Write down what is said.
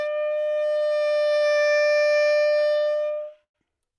(no speech)